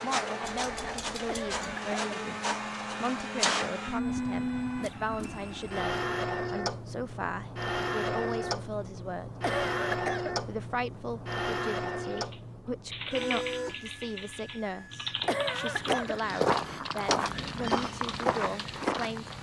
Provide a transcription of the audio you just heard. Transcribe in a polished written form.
Mark had no particular reason for leaving. Monte Cristo had promised him that Valentine should know, and so far he had always fulfilled his word. With a frightful rigidity which could not deceive a sick nurse, she screamed aloud, then, running to the door, exclaimed,